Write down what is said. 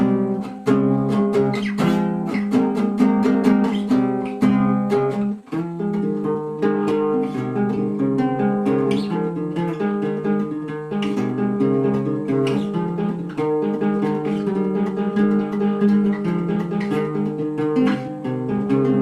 (no speech)